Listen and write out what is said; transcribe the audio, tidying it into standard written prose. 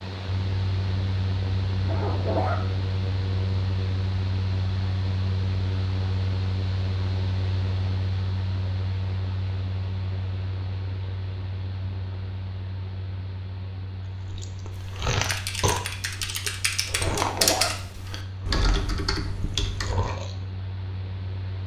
(no speech)